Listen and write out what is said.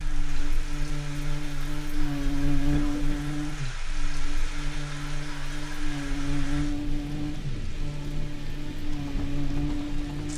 (no speech)